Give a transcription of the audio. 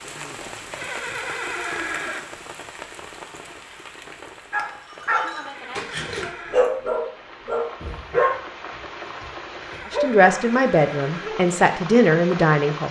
Dressed in my bedroom and sat to dinner in the dining hall.